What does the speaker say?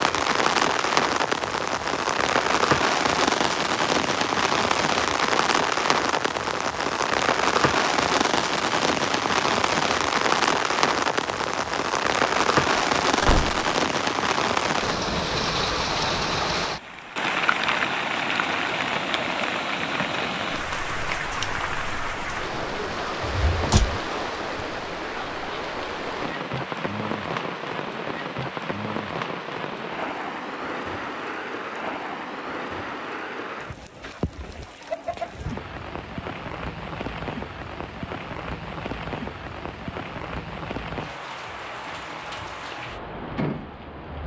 (no speech)